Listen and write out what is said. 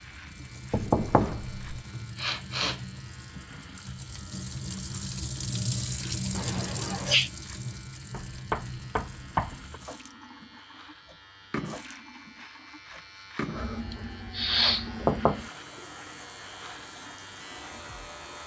(no speech)